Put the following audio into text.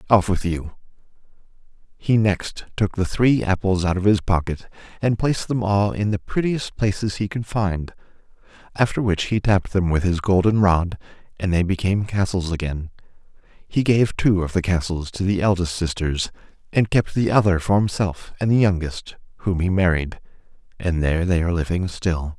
Off with you." He next took the 3 apples out of his pocket and placed them all in the prettiest places he could find, after which he tapped them with his golden rod, and they became castles again. He gave 2 of the castles to the eldest sisters, and kept the other for himself and the youngest, whom he married, and there they are living still.